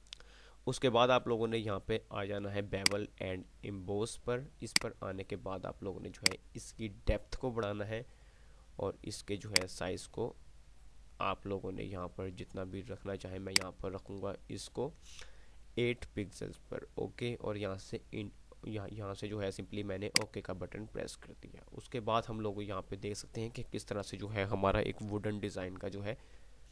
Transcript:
उसके बाद आप लोगों ने यहाँ पे आ जाना है बेवल एंड एम्बोस पर। इस पर आने के बाद आप लोगों ने जो है इसकी डेप्थ को बढ़ाना है और इसके जो है साइज़ को आप लोगों ने यहाँ पर जितना भी रखना चाहे, मैं यहाँ पर रखूँगा इसको 8 पिक्सल्स पर। ओके, और यहाँ से जो है सिंपली मैंने ओके का बटन प्रेस कर दिया। उसके बाद हम लोग यहाँ पे देख सकते हैं कि किस तरह से जो है हमारा एक वुडन डिज़ाइन का जो है